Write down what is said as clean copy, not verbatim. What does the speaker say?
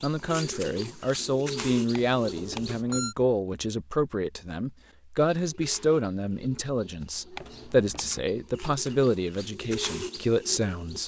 On the contrary, our souls being realities and having a goal which is appropriate to them, God has bestowed on them intelligence, that is to say, the possibility of education. Sounds.